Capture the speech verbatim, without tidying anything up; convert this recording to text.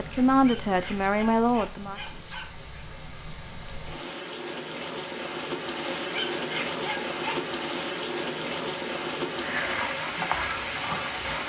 commanded her to marry my lord the Marquis.